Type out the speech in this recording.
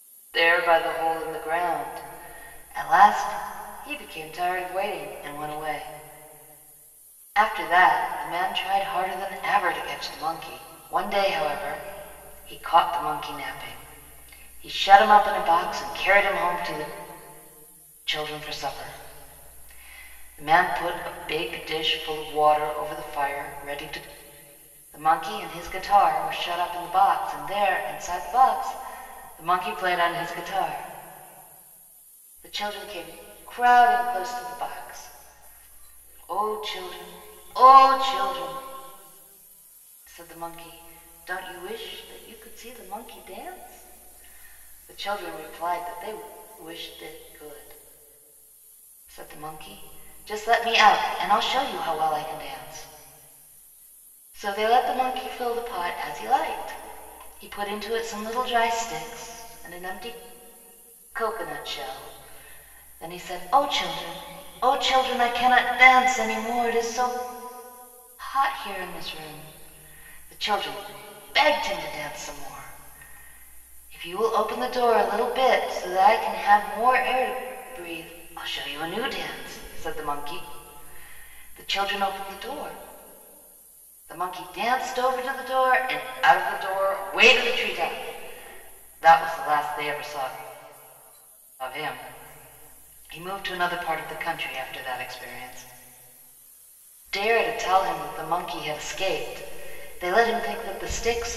there by the hole in the ground. At last, he became tired of waiting and went away. After that, the man tried harder than ever to catch the monkey. One day, however, he caught the monkey napping. He shut him up in a box and carried him home to the children for supper. The man put a big dish full of water over the fire, ready to... The monkey and his guitar were shut up in the box, and there, inside the box, the monkey played on his guitar. The children came crowding close to the box. "Oh, children," said the monkey, "don't you wish that you could see the monkey dance?" The children replied that they wished they could. Said the monkey, "Just let me out, and I'll show you how well I can dance." So they let the monkey fill the pot as he liked. He put into it some little dry sticks and an empty coconut shell. Then he said, "Oh, children, I cannot dance anymore. It is so hot here in this room." The children begged him to dance some more. "If you will open the door a little bit so that I can have more air to breathe, I'll show you a new dance," said the monkey. The children opened the door. The monkey danced over to the door and out of the door, away to the treetop. That was the last they ever saw of him. He moved to another part of the country after that experience. Dare to tell him that the monkey had escaped. They let him think that the sticks